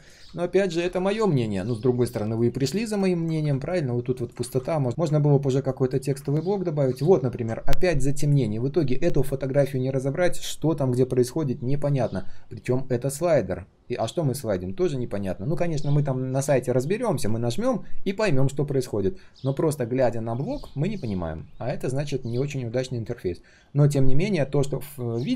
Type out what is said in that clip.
Но опять же, это мое мнение. Ну, с другой стороны, вы и пришли за моим мнением, правильно? Вот тут вот пустота. Можно было бы уже какой-то текстовый блок добавить. Вот, например, опять затемнение. В итоге эту фотографию не разобрать, что там где происходит, непонятно. Причем это слайдер. А что мы слайдим, тоже непонятно. Ну, конечно, мы там на сайте разберемся, мы нажмем и поймем, что происходит. Но просто глядя на блок, мы не понимаем. А это значит не очень удачный интерфейс. Но, тем не менее, то, что в видео